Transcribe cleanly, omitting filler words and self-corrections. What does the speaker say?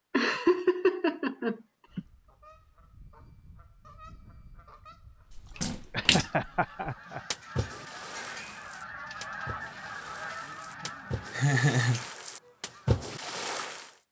(no speech)